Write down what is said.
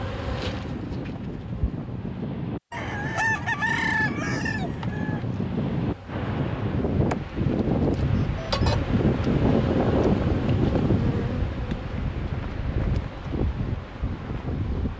(no speech)